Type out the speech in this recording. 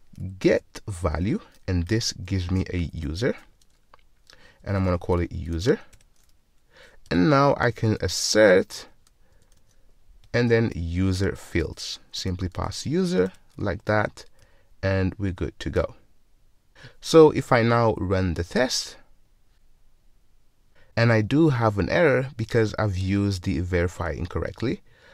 get value, and this gives me a user, and I'm going to call it user. And now I can assert and then user fields. Simply pass user like that, and we're good to go. So if I now run the test, and I do have an error because I've used the verify incorrectly.